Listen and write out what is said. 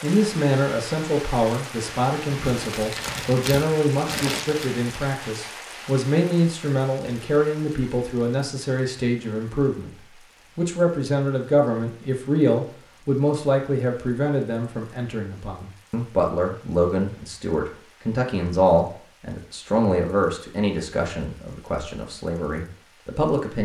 In this manner, a central power, despotic in principle, though generally much restricted in practice, was mainly instrumental in carrying the people through a necessary stage of improvement, which representative government, if real, would most likely have prevented them from entering upon. Butler, Logan, and Stewart, Kentuckians all, and strongly averse to any discussion of the question of slavery. The public opinion